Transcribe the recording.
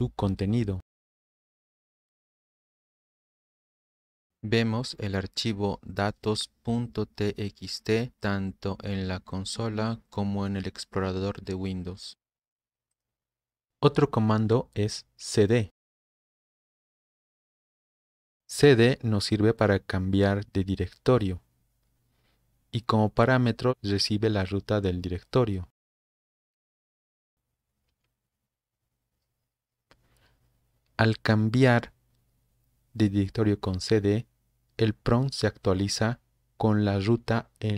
su contenido. Vemos el archivo datos.txt tanto en la consola como en el explorador de Windows. Otro comando es cd. cd nos sirve para cambiar de directorio y como parámetro recibe la ruta del directorio. Al cambiar de directorio con cd, el prompt se actualiza con la ruta en